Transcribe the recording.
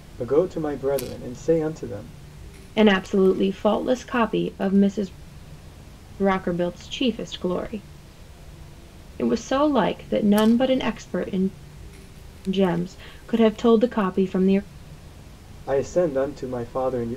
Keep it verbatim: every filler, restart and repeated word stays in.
But go to my brethren, and say unto them, an absolutely faultless copy of Missus Rockerbilt's chiefest glory. It was so like that none but an expert in gems could have told the copy from the... I ascend unto my father and